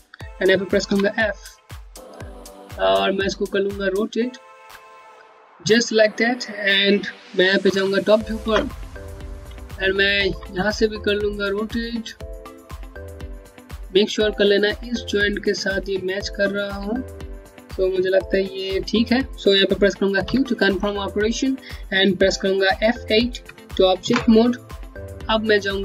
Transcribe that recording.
And यहाँ पे press करूँगा F और मैं इसको कर लूँगा rotate just like that. And मैं यहाँ पे जाऊँगा टॉप व्यू पर एंड मैं यहाँ से भी कर लूँगा रोटेट। मेक श्योर कर लेना इस जॉइंट के साथ ये मैच कर रहा हूँ। तो मुझे लगता है ये ठीक है। सो यहाँ पे प्रेस करूँगा Q to confirm operation and press करूँगा F8 टू ऑब्जेक्ट मोड। अब मैं जाऊँगा